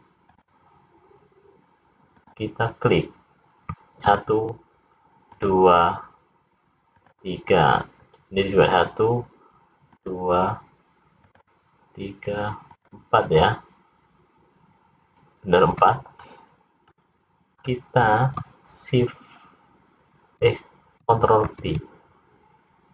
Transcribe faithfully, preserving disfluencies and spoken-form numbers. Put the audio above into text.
Kita klik satu, dua, tiga. Ini juga satu, dua, tiga, empat ya. Benar empat. Kita shift eh Ctrl B.